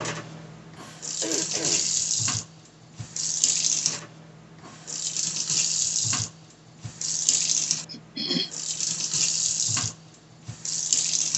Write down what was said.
(no speech)